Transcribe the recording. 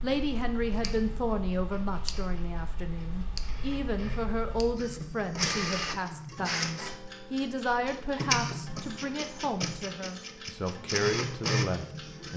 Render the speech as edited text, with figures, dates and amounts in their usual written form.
Lady Henry had been thorny overmuch during the afternoon. Even for her oldest friend she had passed bounds. He desired perhaps to bring it home to her. Self-carried to the left,